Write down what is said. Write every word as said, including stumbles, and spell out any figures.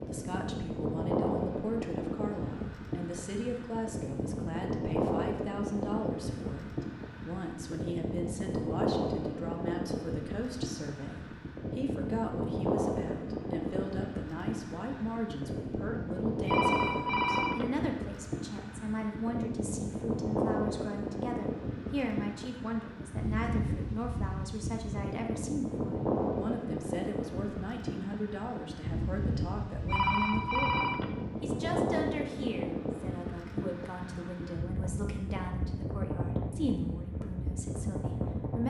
The Scotch people wanted to own the portrait of Carlyle, and the city of Glasgow was glad to pay five thousand dollars for it. Once, when he had been sent to Washington to draw maps for the Coast Survey, he forgot what he was about and filled up the nice white margins with pert little dancing flowers. In another place, perchance, I might have wondered to see fruit and flowers growing together. Here, my chief wonder was that neither fruit nor flowers were such as I had ever seen before. One of them said it was worth nineteen hundred dollars to have heard the talk that went on in the courtyard. He's just under here, said Uggug, who had gone to the window and was looking down into the courtyard. See you in the morning, Bruno, said Sylvie.